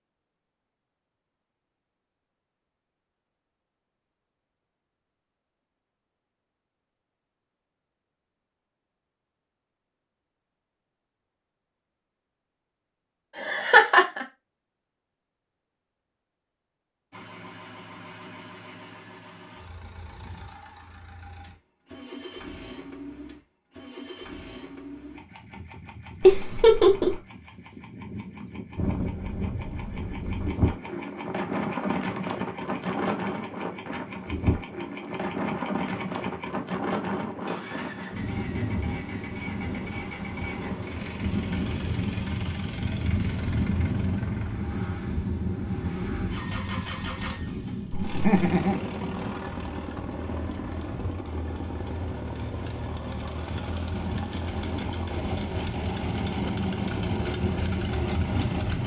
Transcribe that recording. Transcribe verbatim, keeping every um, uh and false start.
(no speech)